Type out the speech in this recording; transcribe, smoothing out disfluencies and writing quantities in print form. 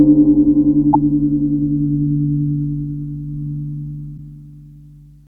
(no speech)